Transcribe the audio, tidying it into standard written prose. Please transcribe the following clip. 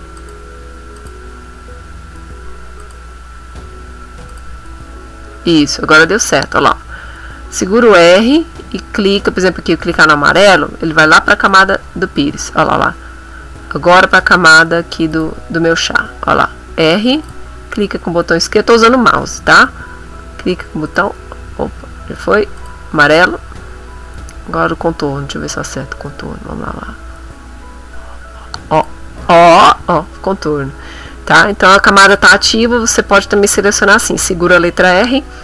Isso, agora deu certo, olha lá. Segura o R e clica, por exemplo, aqui eu clicar no amarelo, ele vai lá para a camada do pires, olha lá. Agora para a camada aqui do meu chá, olha lá. R, clica com o botão esquerdo, eu tô usando o mouse, tá? Clica com o botão, opa, já foi, amarelo. Agora o contorno, deixa eu ver se eu acerto o contorno, vamos lá. Ó, contorno. Tá? Então a camada tá ativa, você pode também selecionar assim, segura a letra R